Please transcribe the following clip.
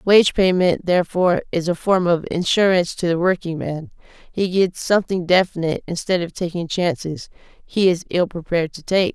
Wage payment, therefore, is a form of insurance to the working man. He gets something definite instead of taking chances he is ill prepared to take.